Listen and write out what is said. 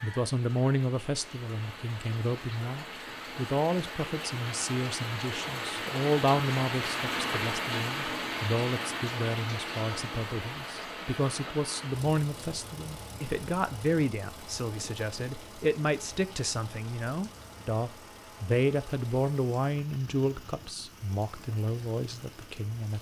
It was on the morning of a festival, and the king came roping round, with all his prophets and his seers and magicians, all down the marble steps to bless the land, and all that stood there in his fogs and purple hills, because it was the morning of festival. If it got very damp, Sylvie suggested, it might stick to something, you know? They that had borne the wine in jeweled cups mocked in low voice at the king and at